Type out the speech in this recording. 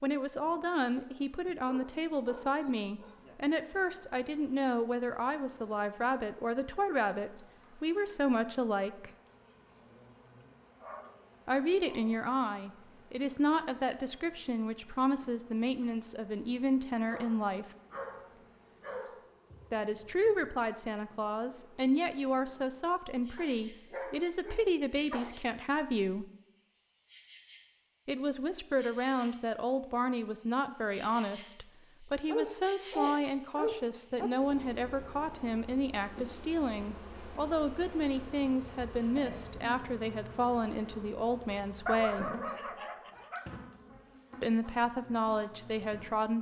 When it was all done, he put it on the table beside me, and at first I didn't know whether I was the live rabbit or the toy rabbit. We were so much alike. I read it in your eye. It is not of that description which promises the maintenance of an even tenor in life. That is true, replied Santa Claus, and yet you are so soft and pretty. It is a pity the babies can't have you. It was whispered around that old Barney was not very honest, but he was so sly and cautious that no one had ever caught him in the act of stealing, although a good many things had been missed after they had fallen into the old man's way. In the path of knowledge they had trodden